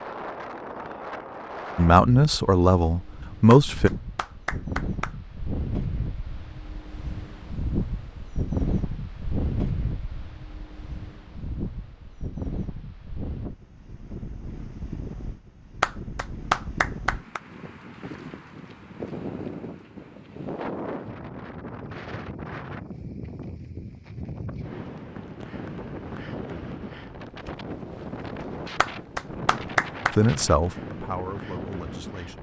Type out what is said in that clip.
Mountainous or level. Most fish within itself, power of local legislation.